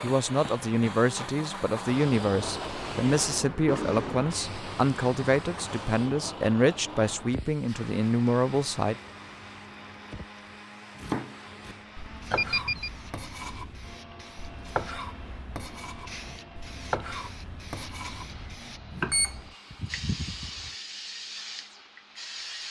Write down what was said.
He was not of the universities, but of the universe, the Mississippi of eloquence, uncultivated, stupendous, enriched by sweeping into the innumerable sight.